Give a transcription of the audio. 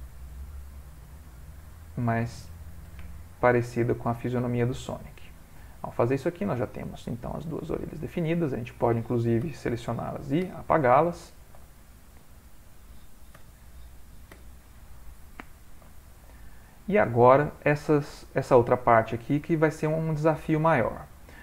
mais parecida com a fisionomia do Sonic. Ao fazer isso aqui, nós já temos então as duas orelhas definidas. A gente pode inclusive selecioná-las e apagá-las. E agora essa outra parte aqui que vai ser um desafio maior.